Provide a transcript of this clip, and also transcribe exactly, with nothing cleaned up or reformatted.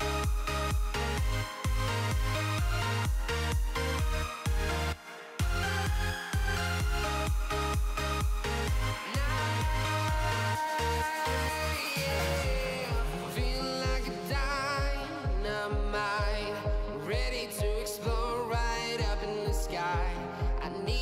Ready to explore right up in the sky. I need